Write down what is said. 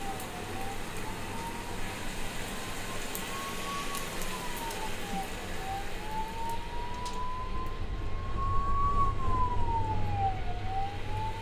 (no speech)